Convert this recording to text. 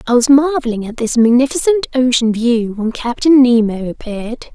I was marveling at this magnificent ocean view when Captain Nemo appeared.